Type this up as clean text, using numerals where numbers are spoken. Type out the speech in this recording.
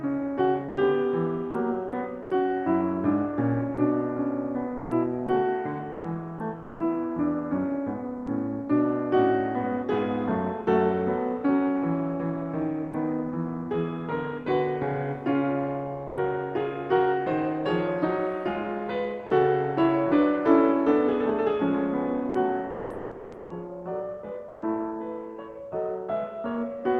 (no speech)